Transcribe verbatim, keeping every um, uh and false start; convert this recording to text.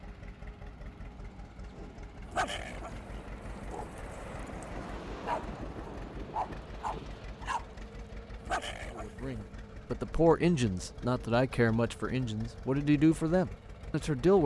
But the poor engines. Not that I care much for engines. What did he do for them? It's her deal.